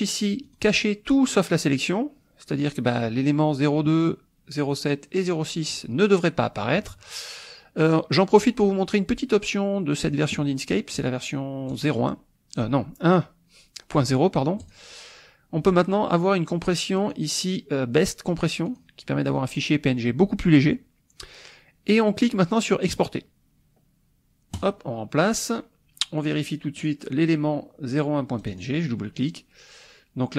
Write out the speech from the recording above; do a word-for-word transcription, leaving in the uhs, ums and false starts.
ici cacher tout sauf la sélection, c'est-à-dire que bah, l'élément zéro deux, zéro sept et zéro six ne devrait pas apparaître. Euh, J'en profite pour vous montrer une petite option de cette version d'Inkscape, c'est la version zéro un, euh, non, un point zéro, pardon. On peut maintenant avoir une compression ici, euh, best compression, qui permet d'avoir un fichier P N G beaucoup plus léger. Et on clique maintenant sur exporter. Hop, on remplace. On vérifie tout de suite l'élément zéro un point P N G, je double-clique. Donc là,